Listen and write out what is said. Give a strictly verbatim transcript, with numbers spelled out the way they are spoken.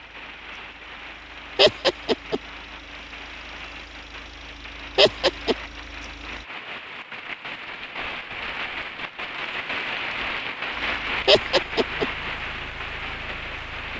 (no speech)